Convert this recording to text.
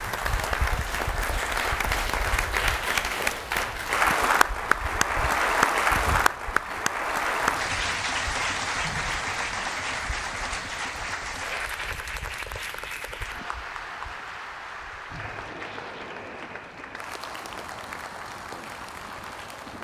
(no speech)